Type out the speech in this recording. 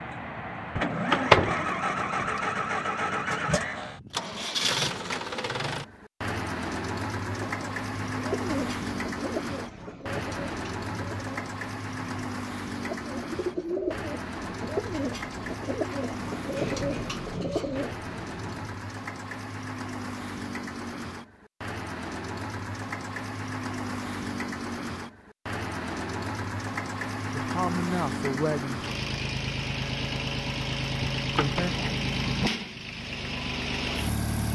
Calm enough already.